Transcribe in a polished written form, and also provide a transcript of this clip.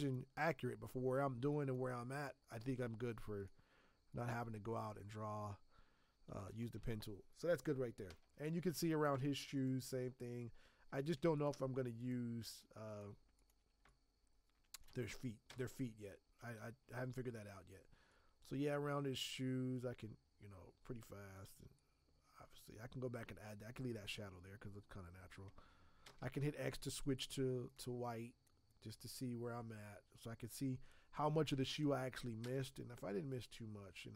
accurate, but for where I'm doing and where I'm at, I think I'm good for not having to go out and draw, use the pen tool. So that's good right there. And you can see around his shoes, same thing. I just don't know if I'm going to use their feet yet. I haven't figured that out yet. So yeah, around his shoes, I can, you know, pretty fast. And obviously, I can go back and add that. I can leave that shadow there because it's kind of natural. I can hit X to switch to white just to see where I'm at. So I can see how much of the shoe I actually missed. And if I didn't miss too much,